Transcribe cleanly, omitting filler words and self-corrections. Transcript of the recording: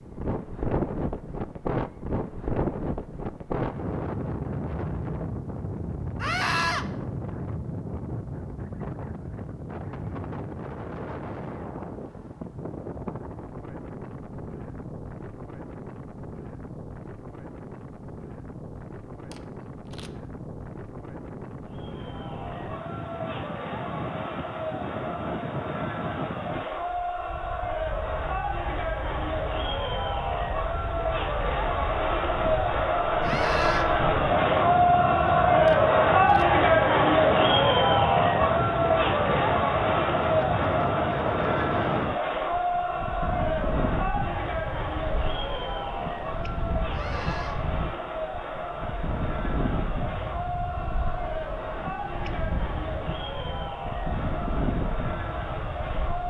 (no speech)